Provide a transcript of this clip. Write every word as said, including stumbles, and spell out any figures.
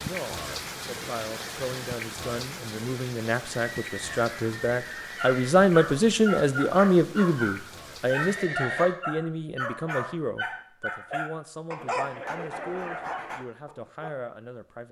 No, said Files, throwing down his gun and removing the knapsack which was strapped to his back. I resigned my position as the army of Urubu. I enlisted to fight the enemy and become a hero. But if you want someone to buy an honor school, you would have to hire another private